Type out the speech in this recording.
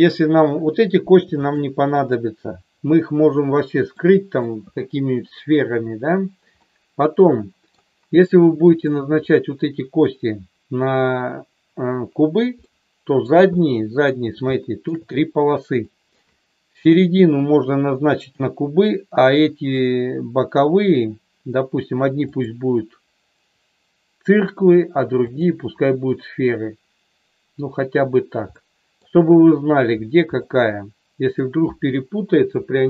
Если нам вот эти кости нам не понадобятся, мы их можем вообще скрыть там такими сферами, да. Потом, если вы будете назначать вот эти кости на кубы, то задние, смотрите, тут 3 полосы. Середину можно назначить на кубы, а эти боковые, допустим, одни пусть будут цирклы, а другие пускай будут сферы. Ну хотя бы так. Чтобы вы знали, где какая. Если вдруг перепутается при